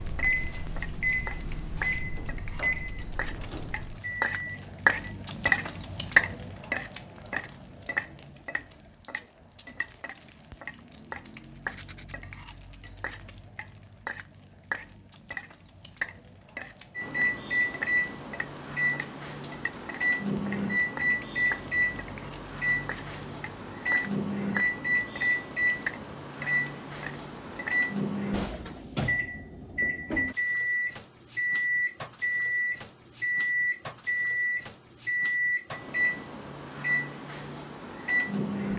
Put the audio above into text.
(no speech)